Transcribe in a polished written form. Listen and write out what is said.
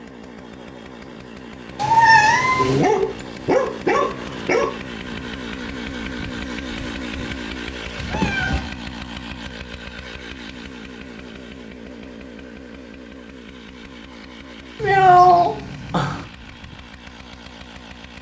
Meow.